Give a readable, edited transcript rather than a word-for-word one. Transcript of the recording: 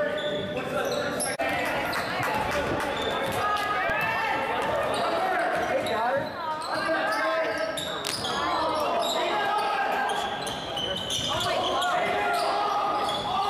(no speech)